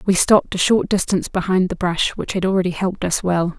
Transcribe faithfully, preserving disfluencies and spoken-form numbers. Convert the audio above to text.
We stopped a short distance behind the brush, which had already helped us well.